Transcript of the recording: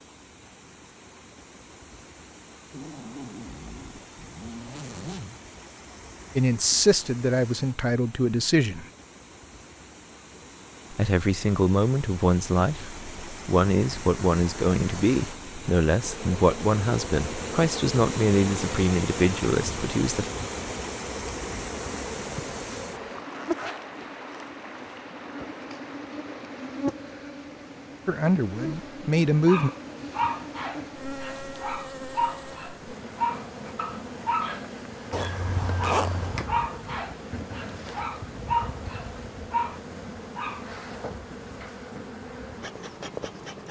and insisted that I was entitled to a decision. At every single moment of one's life, one is what one is going to be, no less than what one has been. Christ was not merely the supreme individualist, but he was the... Underwood made a movement.